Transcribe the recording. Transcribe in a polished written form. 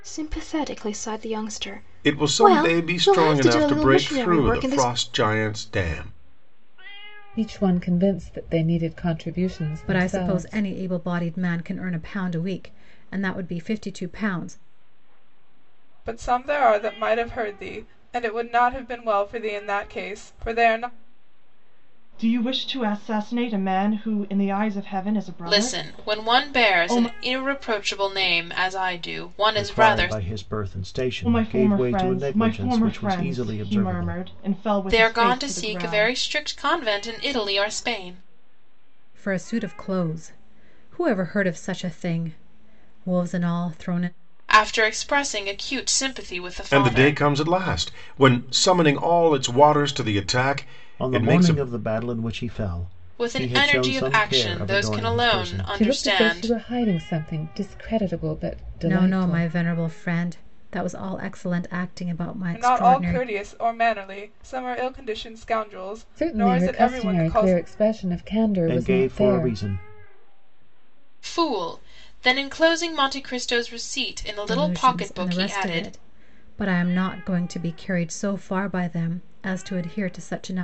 sympathetically sighed the youngster. It will someday be strong enough to break through the Frost Giant's dam. Each one convinced that they needed contributions But themselves. I suppose any able-bodied man can earn £1 a week, and that would be £52. But some there are that might have heard thee, and it would not have been well for thee in that case, for they are not... Do you wish to assassinate a man who, in the eyes of heaven, is a brother? Listen, when one bears an irreproachable name, as I do, one is rather... by his birth and station, gave way to a negligence which was easily observable. He murmured, and fell with They are gone to seek a very strict convent in Italy or Spain. For a suit of clothes. Who ever heard of such a thing? Wolves and all thrown in... After expressing acute sympathy with the father. And the day comes at last, when, summoning all its waters to the attack... On the morning of the battle in which he fell, with an energy of action those can alone understand. She looked as though she were hiding something discreditable but delightful. No, my venerable friend. That was all excellent acting about my extraordinary... Not all courteous or mannerly. Some are ill-conditioned scoundrels. Certainly her customary clear expression of candor was not fair. And gave for a reason. Fool! Then enclosing Monte Cristo's receipt in a little pocket-book he added... But I am not going to be carried so far by them as to adhere to such an